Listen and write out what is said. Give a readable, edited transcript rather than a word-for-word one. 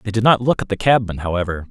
They did not look at the cabman, however.